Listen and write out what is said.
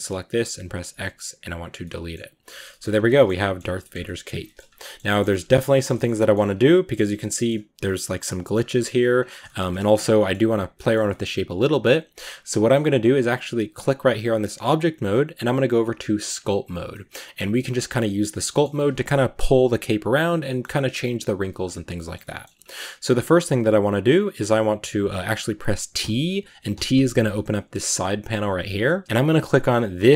select this and press X, and I want to delete it. So there we go, we have Darth Vader's cape. Now there's definitely some things that I want to do, because you can see there's like some glitches here, and also I do want to play around with the shape a little bit. So what I'm going to do is actually click right here on this object mode, and I'm going to go over to sculpt mode, and we can just kind of use the sculpt mode to kind of pull the cape around and kind of change the wrinkles and things like that. So the first thing that I want to do is I want to actually press T, and T is going to open up this side panel right here, and I'm going to click on this